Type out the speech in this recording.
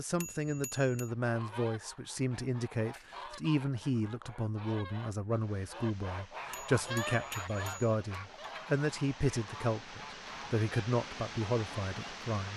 something in the tone of the man's voice which seemed to indicate that even he looked upon the warden as a runaway schoolboy, just recaptured by his guardian, and that he pitied the culprit, though he could not but be horrified at the crime.